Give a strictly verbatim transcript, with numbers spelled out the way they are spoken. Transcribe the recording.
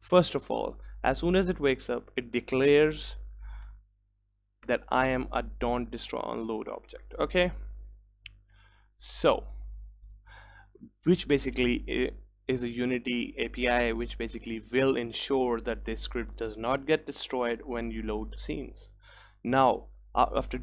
First of all, as soon as it wakes up, it declares that I am a don't destroy unload object. Okay, so which basically is a Unity A P I which basically will ensure that this script does not get destroyed when you load scenes. Now, after